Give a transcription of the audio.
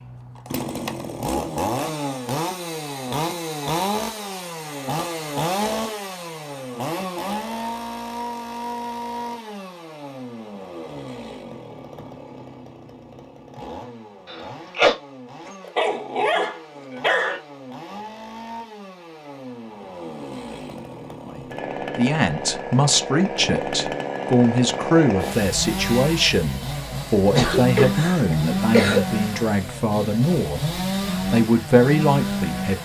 The ant must reach it, warn his crew of their situation, for if they had known that they had been dragged farther north, they would very likely have